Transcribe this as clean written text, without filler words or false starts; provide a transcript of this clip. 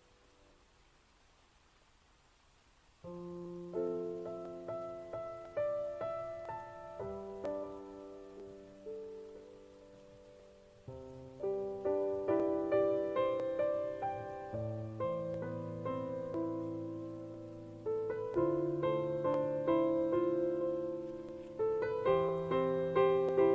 (no speech)